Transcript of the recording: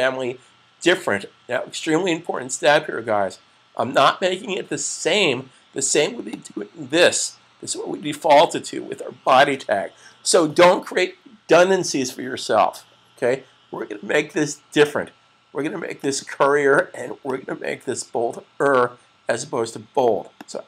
family different. Now, extremely important step here, guys. I'm not making it the same. The same would be doing this. This is what we defaulted to with our body tag. So don't create redundancies for yourself, okay? We're going to make this different. We're going to make this courier, and we're going to make this bold as opposed to bold. So